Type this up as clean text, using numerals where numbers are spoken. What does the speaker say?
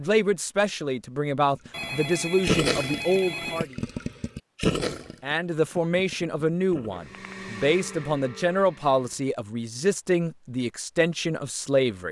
flavored specially to bring about the dissolution of the old party and the formation of a new one, based upon the general policy of resisting the extension of slavery.